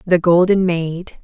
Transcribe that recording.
The Golden Maid.